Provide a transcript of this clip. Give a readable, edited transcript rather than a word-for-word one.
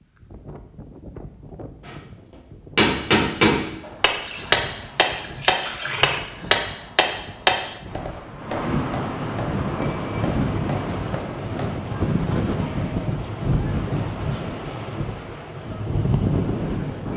(no speech)